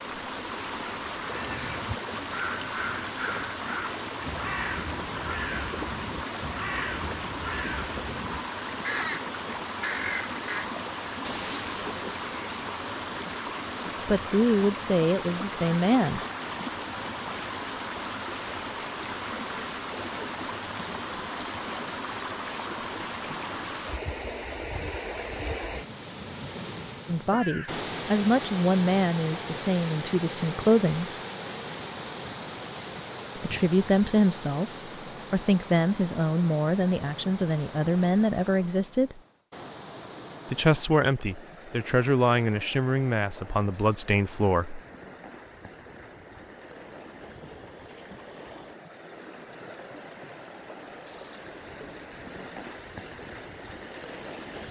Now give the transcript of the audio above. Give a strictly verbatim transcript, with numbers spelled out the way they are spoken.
But who would say it was the same man? Bodies, as much as one man is the same in two distinct clothings. Attribute them to himself, or think them his own more than the actions of any other men that ever existed? The chests were empty, their treasure lying in a shimmering mass upon the blood-stained floor.